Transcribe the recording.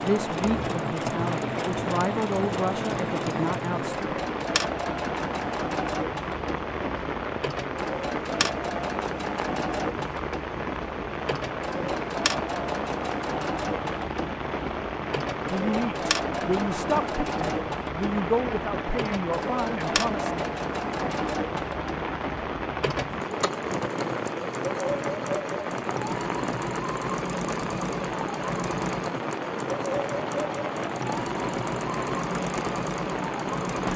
This reeked of brutality, which rivaled old Russia if it did not outstrip it. Do you eat? Will you stop picnicking? Will you go without paying your fine and promise